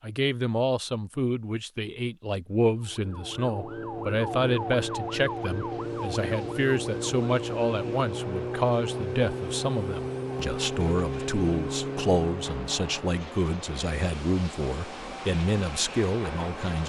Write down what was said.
I gave them all some food, which they ate like wolves in the snow, but I thought it best to check them, as I had fears that so much all at once would cause the death of some of them. A store of tools, clothes, and such like goods as I had room for, and men of skill in all kinds